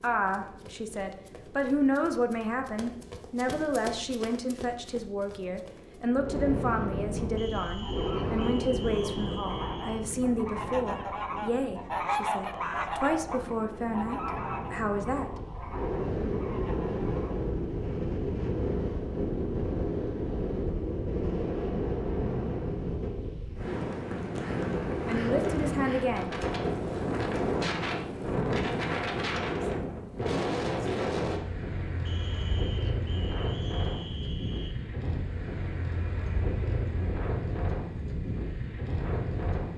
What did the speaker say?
"Ah," she said, "but who knows what may happen?" Nevertheless, she went and fetched his war gear, and looked at him fondly as he did it on, and went his ways from the hall. "I have seen thee before." "Yea," she said, "twice before, fair knight." "How is that?" And he lifted his hand again.